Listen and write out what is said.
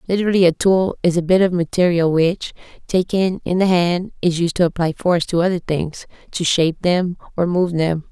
Literally, a tool is a bit of material which, taken in the hand, is used to apply force to other things, to shape them or move them.